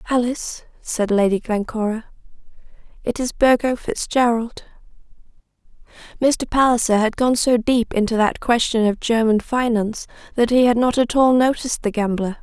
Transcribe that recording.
"Alice," said Lady Glencora, "it is Burgo Fitzgerald." Mr. Palliser had gone so deep into that question of German finance that he had not at all noticed the gambler.